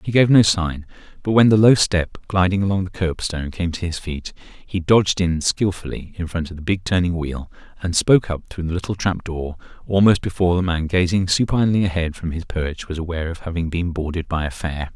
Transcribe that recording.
He gave no sign, but when the low step gliding along the curbstone came to his feet, he dodged in skillfully in front of the big turning wheel and spoke up through the little trapdoor almost before the man gazing supinely ahead from his perch was aware of having been boarded by a fare.